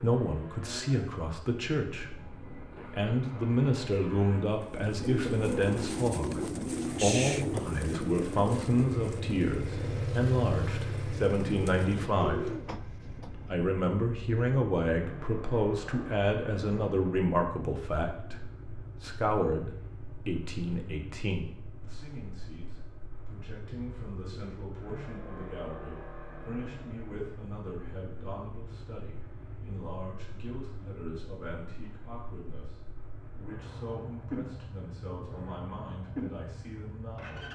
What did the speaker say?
No one could see across the church, and the minister loomed up as if in a dense fog. All eyes were fountains of tears. Enlarged, 1795. I remember hearing a wag propose to add as another remarkable fact, Scoured, 1818. Singing seats, projecting from the central portion of the gallery, furnished me with another hebdomadal study in large gilt letters of antique awkwardness, which so impressed themselves on my mind that I see them now.